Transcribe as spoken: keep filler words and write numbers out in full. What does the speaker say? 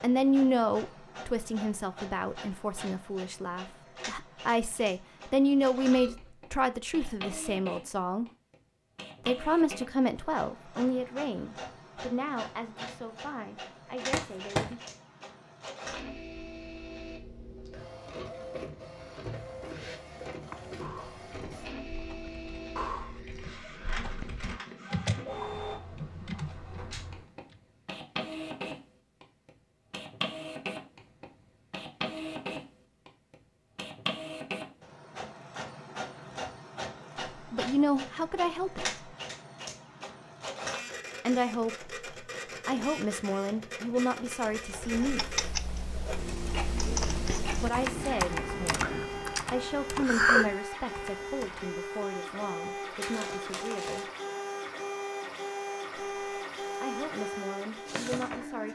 And then you know, twisting himself about and forcing a foolish laugh. I say, then you know we may try the truth of this same old song. They promised to come at twelve, only it rained. But now, as it is so fine, I dare say they will be... But you know, how could I help it? And I hope, I hope, Miss Moreland, you will not be sorry to see me. What I said, Miss Moreland, I shall come and pay my respects at Fullerton before it is long, if not disagreeable. I hope, Miss Moreland, you will not be sorry